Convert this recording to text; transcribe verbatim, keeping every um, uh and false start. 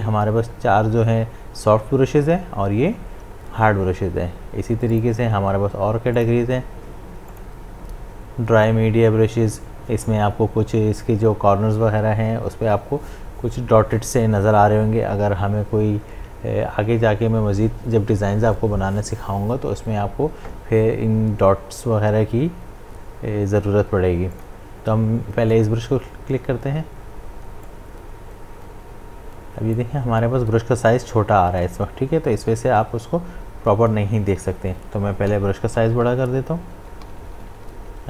हमारे पास चार जो है सॉफ्ट ब्रशेज़ हैं और ये हार्ड ब्रशेज़ हैं। इसी तरीके से हमारे पास और कैटेगरीज़ हैं। ड्राई मीडिया ब्रशेज़, इसमें आपको कुछ इसके जो कॉर्नर्स वगैरह हैं उस पर आपको कुछ डॉटेड से नज़र आ रहे होंगे। अगर हमें कोई आगे जाके मैं मज़ीद जब डिज़ाइन आपको बनाना सिखाऊंगा तो उसमें आपको फिर इन डॉट्स वगैरह की ज़रूरत पड़ेगी। तो हम पहले इस ब्रश को क्लिक करते हैं। अब ये देखें हमारे पास ब्रश का साइज़ छोटा आ रहा है इस वक्त, ठीक है, तो इस वजह से आप उसको प्रॉपर नहीं देख सकते। तो मैं पहले ब्रश का साइज़ बड़ा कर देता हूँ।